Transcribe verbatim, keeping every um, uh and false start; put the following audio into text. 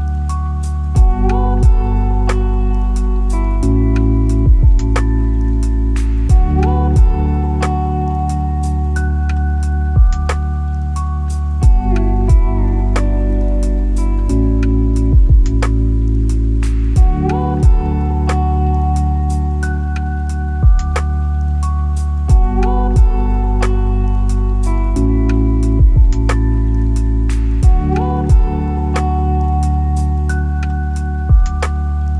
(no speech)